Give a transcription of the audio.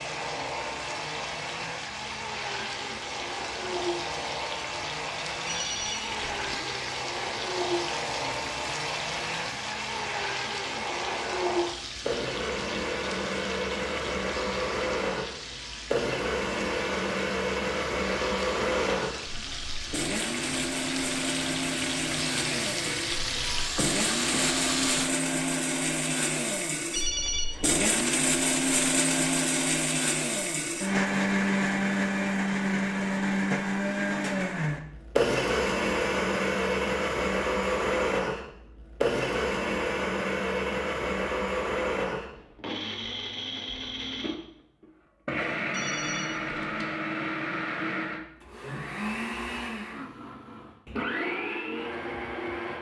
(no speech)